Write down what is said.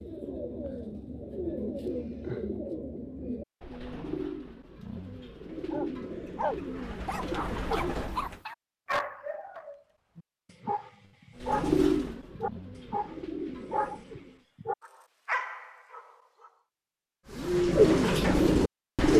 (no speech)